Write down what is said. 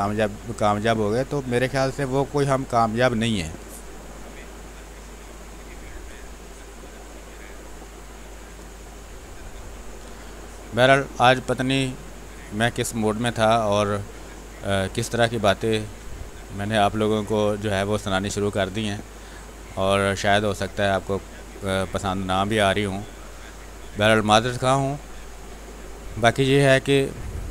कामयाब हो गए, तो मेरे ख्याल से वो कोई हम कामयाब नहीं है। बहरहाल आज पता नहीं मैं किस मूड में था और किस तरह की बातें मैंने आप लोगों को जो है वो सुनानी शुरू कर दी हैं, और शायद हो सकता है आपको पसंद ना भी आ रही हूँ। बहरहाल माज़रत ख़्वाह हूँ। बाकी ये है कि